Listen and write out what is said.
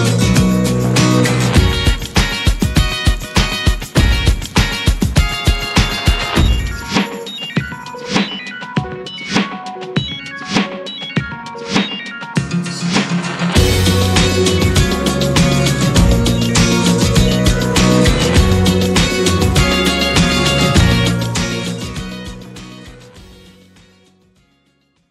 (no speech)